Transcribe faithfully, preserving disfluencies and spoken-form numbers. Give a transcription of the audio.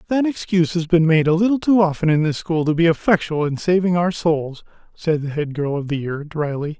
That excuse has been made a little too often in this school to be effectual in saving our souls, said the head girl of the year dryly.